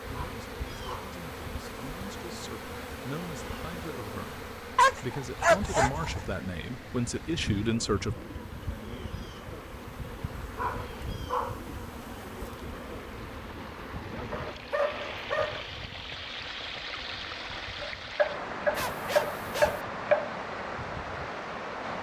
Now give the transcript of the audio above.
known as the Hydra of Vern, because it haunted a marsh of that name, whence it issued in search of...